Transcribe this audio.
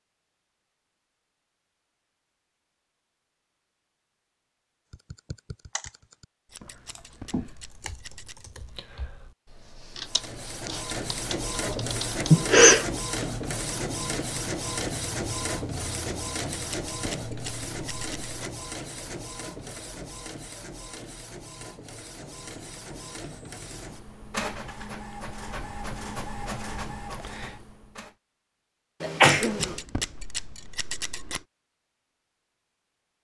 (no speech)